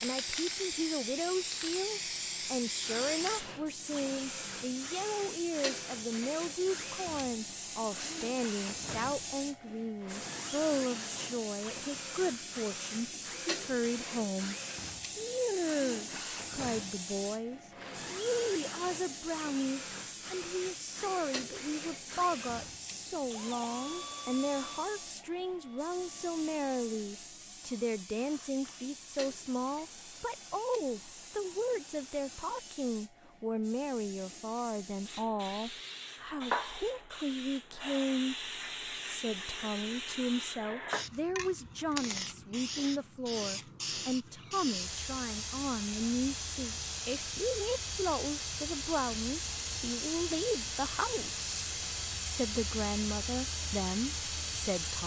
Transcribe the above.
and I peeked into the widow's field, and sure enough were seen the yellow ears of the mildewed corn, all standing stout and green. Full of joy at his good fortune, he hurried home. "Here," cried the boys, "we are the brownies, and we are sorry that we were boggarts so long." And their heartstrings rung so merrily to their dancing feet so small, but oh, the words of their talking were merrier far than all. "How quickly we came," said Tommy to himself. There was Johnny sweeping the floor, and Tommy trying on the new suit. "If you live close to the brownies, you will leave the house," said the grandmother. "Then," said Tommy,